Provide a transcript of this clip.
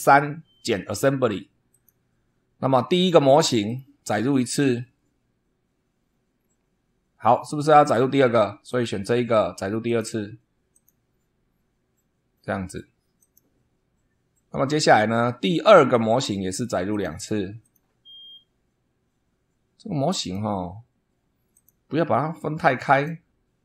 3减 assembly。那么第一个模型载入一次，好，是不是要载入第二个？所以选这一个载入第二次，这样子。那么接下来呢，第二个模型也是载入2次。这个模型不要把它分太开，